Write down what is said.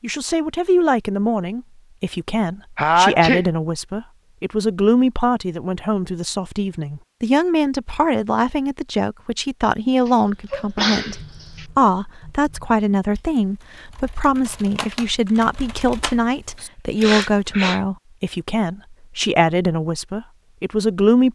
You shall say whatever you like in the morning, if you can, she added in a whisper. It was a gloomy party that went home through the soft evening. The young man departed, laughing at the joke which he thought he alone could comprehend. "Ah, that's quite another thing. But promise me, if you should not be killed tonight, that you will go tomorrow." "If you can," she added in a whisper. It was a gloomy